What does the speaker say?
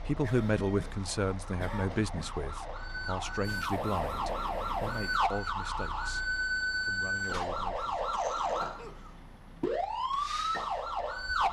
People who meddle with concerns they have no business with are strangely blind or make odd mistakes from running away with no